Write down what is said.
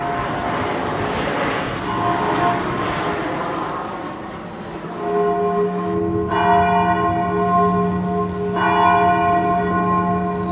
(no speech)